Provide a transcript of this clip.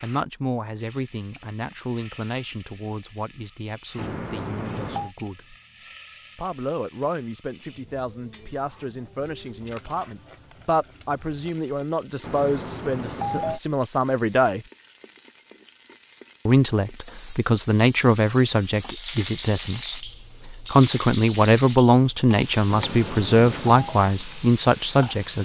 and much more has everything a natural inclination towards what is the absolute, the universal good. Pablo, at Rome you spent 50,000 piastres in furnishings in your apartment, but I presume that you are not disposed to spend a similar sum every day. Intellect, because the nature of every subject is its essence. Consequently, whatever belongs to nature must be preserved likewise in such subjects as